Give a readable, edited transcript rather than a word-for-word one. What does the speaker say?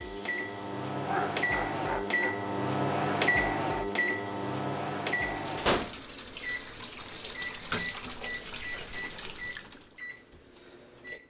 (no speech)